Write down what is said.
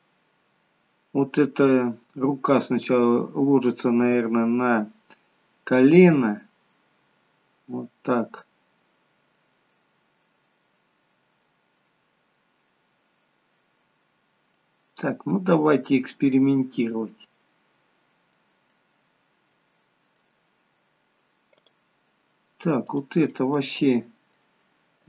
Вот эта рука сначала ложится, наверное, на колено. Вот так. Так, ну давайте экспериментировать. Так, вот это вообще